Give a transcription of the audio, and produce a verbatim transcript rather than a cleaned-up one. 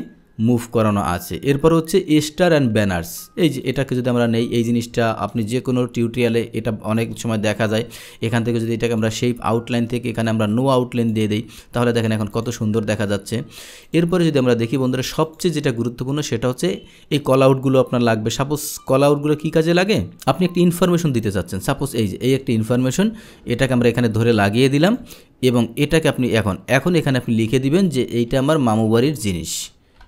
Move করানো আছে। এরপর হচ্ছে স্টার অ্যান্ড ব্যানার্স, এই যে এটাকে যদি আমরা নেই, এই জিনিসটা আপনি যে কোনো টিউটোরিয়ালে এটা অনেক সময় দেখা যায়। এখান থেকে যদি এটাকে আমরা শেপ আউটলাইন থেকে এখানে আমরা নো আউটলাইন দিয়ে দিই, তাহলে দেখেন এখন কত সুন্দর দেখা যাচ্ছে। এরপরে যদি আমরা দেখি বন্ধুরা, সবচেয়ে যেটা গুরুত্বপূর্ণ সেটা হচ্ছে এই কল আউটগুলো আপনার লাগবে। সাপোজ কল আউটগুলো কী কাজে লাগে, আপনি একটি ইনফরমেশন দিতে চাচ্ছেন, সাপোজ এই যে এই একটি ইনফরমেশন, এটাকে আমরা এখানে ধরে লাগিয়ে দিলাম এবং এটাকে আপনি এখন এখন এখানে আপনি লিখে দিবেন যে এইটা আমার মামু বাড়ির জিনিস।